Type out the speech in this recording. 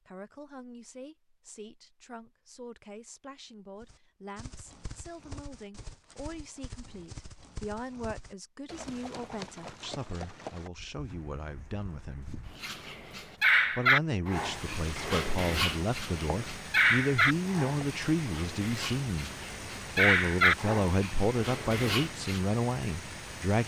Paracle hung, you see? Seat, trunk, sword case, splashing board, lamps, silver moulding, all you see complete. The ironwork as good as new or better. Supper, I will show you what I've done with him. But when they reached the place where Paul had left the dwarf, neither he nor the tree was to be seen, for the little fellow had pulled it up by the roots and run away, dragging